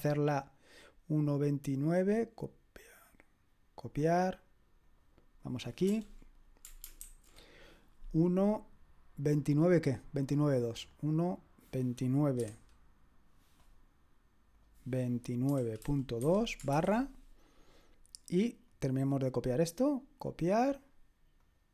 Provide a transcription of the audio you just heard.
hacerla 1.29, copiar, vamos aquí, 1.29, ¿qué? 29.2, 29.2 barra, y terminamos de copiar esto, copiar,